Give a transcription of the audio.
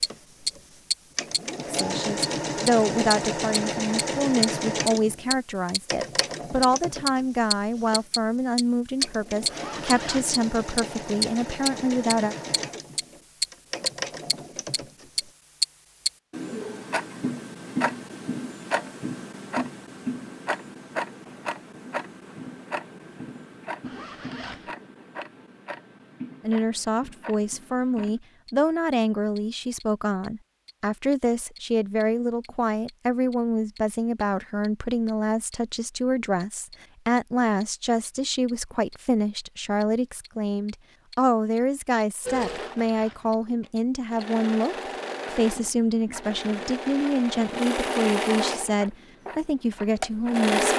though without departing from the coolness which always characterized it. But all the time Guy, while firm and unmoved in purpose, kept his temper perfectly and apparently without a... And in her soft voice, firmly, though not angrily, she spoke on. After this, she had very little quiet. Everyone was buzzing about her and putting the last touches to her dress. At last, just as she was quite finished, Charlotte exclaimed, "Oh, there is Guy's step. May I call him in to have one look?" Face assumed an expression of dignity, and gently but gravely she said, "I think you forget to whom you are speaking."